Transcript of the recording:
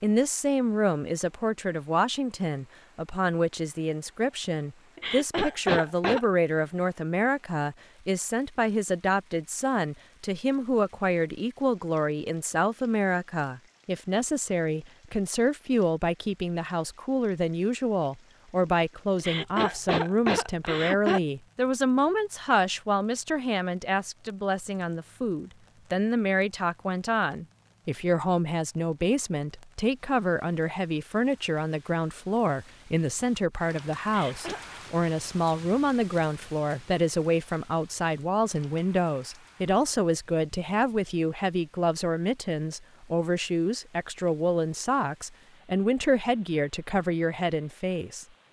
In this same room is a portrait of Washington, upon which is the inscription, "This picture of the liberator of North America is sent by his adopted son to him who acquired equal glory in South America. If necessary, conserve fuel by keeping the house cooler than usual, or by closing off some rooms temporarily." There was a moment's hush while Mr. Hammond asked a blessing on the food. Then the merry talk went on. "If your home has no basement, take cover under heavy furniture on the ground floor in the center part of the house, or in a small room on the ground floor that is away from outside walls and windows. It also is good to have with you heavy gloves or mittens, overshoes, extra woolen socks, and winter headgear to cover your head and face.